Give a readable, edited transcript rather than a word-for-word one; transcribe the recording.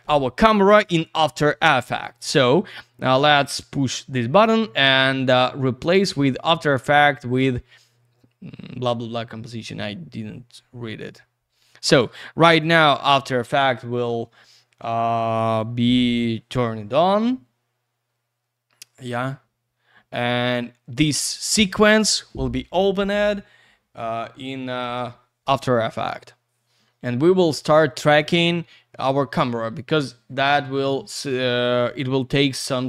our camera in After Effects. So let's push this button and replace with After Effects with blah blah blah composition. I didn't read it. So right now After Effects will be turned on. Yeah, and this sequence will be opened in After Effects, and we will start tracking our camera, because that will it will take some